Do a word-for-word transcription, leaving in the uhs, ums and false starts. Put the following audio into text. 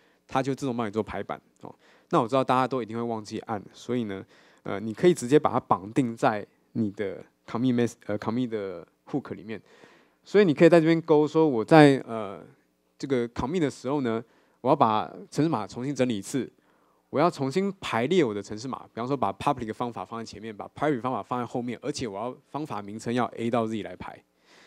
它就自动帮你做排版哦。那我知道大家都一定会忘记按，所以呢，呃，你可以直接把它绑定在你的 commit mess 呃 commit 的 hook 里面。所以你可以在这边勾说，我在呃这个 commit 的时候呢，我要把程式码重新整理一次，我要重新排列我的程式码，比方说把 public 方法放在前面，把 private 方法放在后面，而且我要方法名称要 A 到 Z 来排。